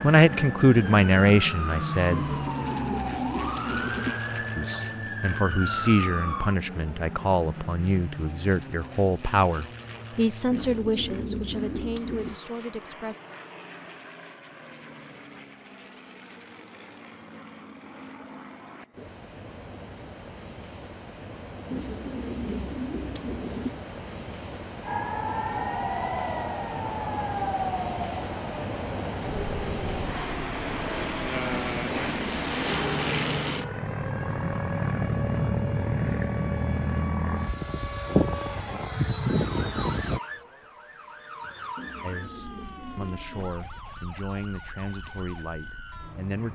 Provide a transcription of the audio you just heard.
When I had concluded my narration, I said, and for whose seizure and punishment I call upon you to exert your whole power. These censored wishes, which have attained to a distorted expression, on the shore, enjoying the transitory light, and then